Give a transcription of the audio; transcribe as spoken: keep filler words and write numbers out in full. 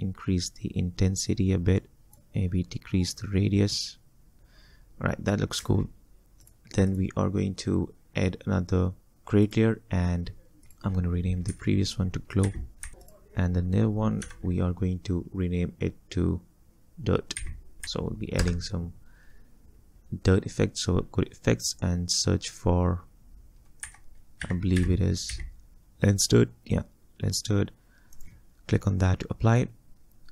increase the intensity a bit, maybe decrease the radius. All right, that looks cool. Then we are going to add another grade layer, and I'm going to rename the previous one to glow, and the new one we are going to rename it to dirt. So we'll be adding some dirt effects. So go to effects and search for, I believe it is lens dirt. Yeah, lens dirt. Click on that to apply it.